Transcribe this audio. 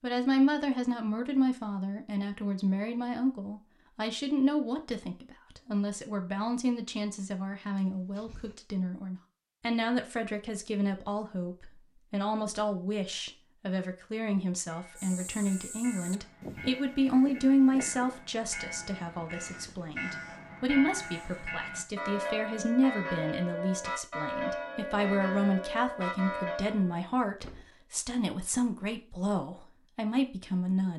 But as my mother has not murdered my father and afterwards married my uncle, I shouldn't know what to think about, unless it were balancing the chances of our having a well-cooked dinner or not. And now that Frederick has given up all hope, and almost all wish, of ever clearing himself and returning to England, it would be only doing myself justice to have all this explained. But he must be perplexed if the affair has never been in the least explained. If I were a Roman Catholic and could deaden my heart, stun it with some great blow, I might become a nun.